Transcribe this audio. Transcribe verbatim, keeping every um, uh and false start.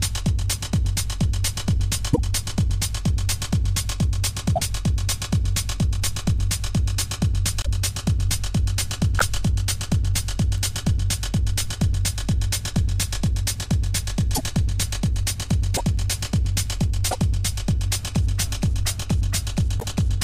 (no speech)